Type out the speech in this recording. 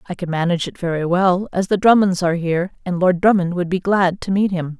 I can manage it very well, as the Drummonds are here, and Lord Drummond would be glad to meet him."